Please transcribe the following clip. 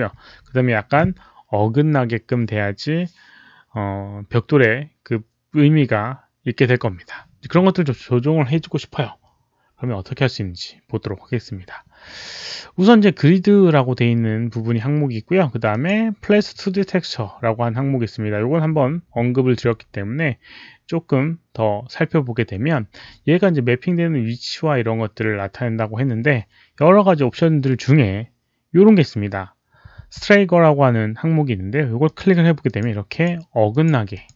그 다음에 약간 어긋나게끔 돼야지 벽돌의 그 의미가 있게 될 겁니다. 그런 것들 좀 조정을 해주고 싶어요. 그러면 어떻게 할 수 있는지 보도록 하겠습니다. 우선 이제 그리드라고 되어 있는 부분이 항목이 있고요. 그 다음에 Place 2D Texture라고 한 항목이 있습니다. 이건 한번 언급을 드렸기 때문에 조금 더 살펴보게 되면 얘가 이제 매핑되는 위치와 이런 것들을 나타낸다고 했는데 여러 가지 옵션들 중에 이런 게 있습니다. 스트레이거라고 하는 항목이 있는데 이걸 클릭을 해보게 되면 이렇게 어긋나게